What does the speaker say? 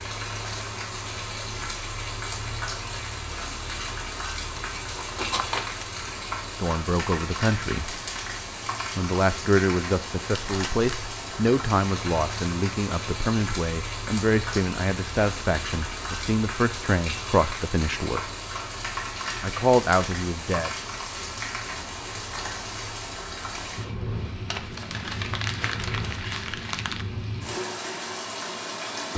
Storm broke over the country. When the last girder was thus successfully placed, no time was lost in linking up the permanent way, and very soon I had the satisfaction of seeing the first trans cross the finished work. I called out that he was dead.